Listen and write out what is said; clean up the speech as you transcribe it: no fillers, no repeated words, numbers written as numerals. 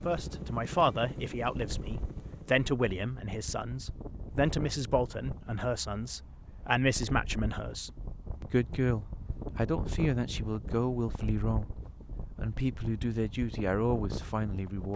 First to my father, if he outlives me, then to William and his sons, then to Mrs. Bolton and her sons, and Mrs. Matcham and hers. Good girl. I don't fear that she will go wilfully wrong, and people who do their duty are always finally rewarded.